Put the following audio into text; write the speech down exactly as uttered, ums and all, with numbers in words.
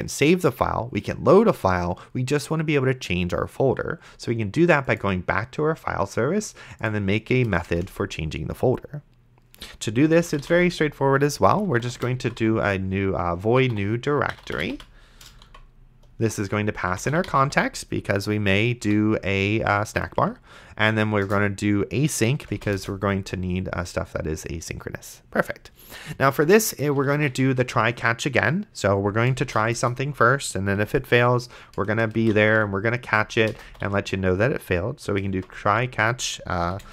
can save the file, we can load a file, we just want to be able to change our folder. So we can do that by going back to our file service and then make a method for changing the folder. To do this, it's very straightforward as well. We're just going to do a new uh, void new directory. This is going to pass in our context because we may do a uh, snack bar. And then we're going to do async because we're going to need uh, stuff that is asynchronous. Perfect. Now for this, we're going to do the try catch again. So we're going to try something first, and then if it fails, we're going to be there and we're going to catch it and let you know that it failed. So we can do try catch uh,